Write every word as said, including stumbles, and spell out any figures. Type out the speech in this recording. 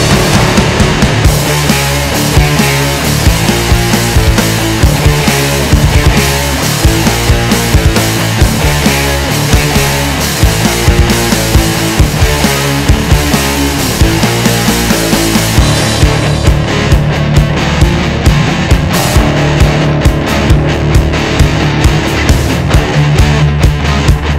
(no speech)